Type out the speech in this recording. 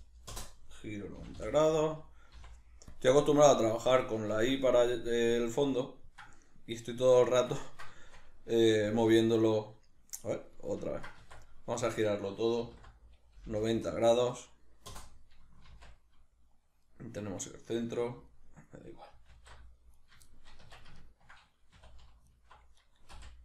Giro 90 grados. Estoy acostumbrado a trabajar con la I para el fondo y estoy todo el rato moviéndolo. A ver, otra vez. Vamos a girarlo todo 90 grados. Tenemos el centro. Me da igual.